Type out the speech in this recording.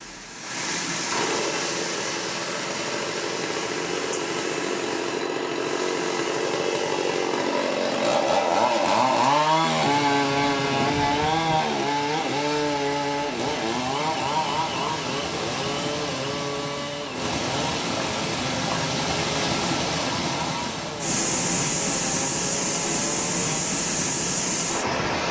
(no speech)